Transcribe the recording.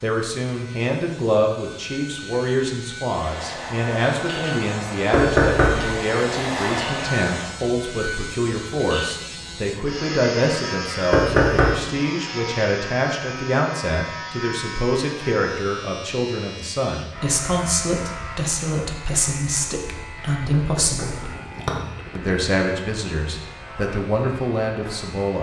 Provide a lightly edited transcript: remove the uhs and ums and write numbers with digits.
They were soon hand in glove with chiefs, warriors, and squaws, and as with Indians, the adage that familiarity breeds contempt holds with peculiar force. They quickly divested themselves of the prestige which had attached at the outset to their supposed character of children of the sun. Disconsolate, desolate, pessimistic, and impossible. With their savage visitors, that the wonderful land of Cibola